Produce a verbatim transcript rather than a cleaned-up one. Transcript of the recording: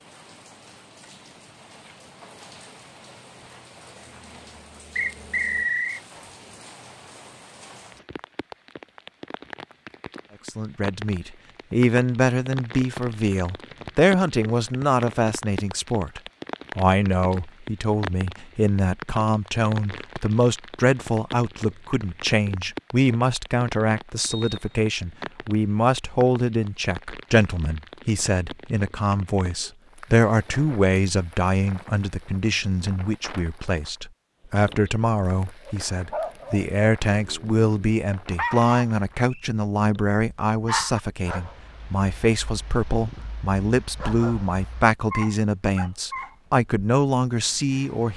Excellent red meat, even better than beef or veal. Their hunting was not a fascinating sport. "I know," he told me, in that calm tone the most dreadful outlook couldn't change. "We must counteract the solidification. We must hold it in check. Gentlemen," he said, in a calm voice, "there are two ways of dying under the conditions in which we're placed. After tomorrow," he said, "the air tanks will be empty." Lying on a couch in the library, I was suffocating. My face was purple, my lips blue, my faculties in abeyance. I could no longer see or